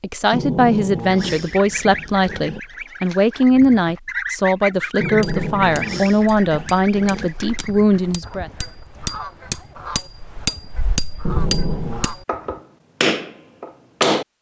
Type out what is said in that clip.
Excited by his adventure, the boy slept lightly, and waking in the night, saw by the flicker of the fire Onawandah binding up a deep wound in his breast.